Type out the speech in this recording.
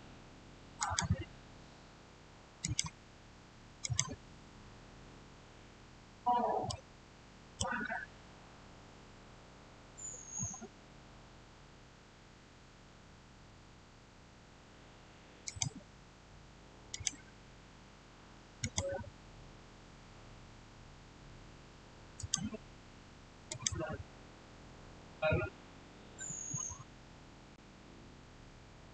(no speech)